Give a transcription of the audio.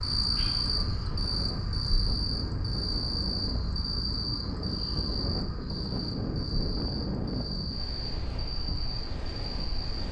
(no speech)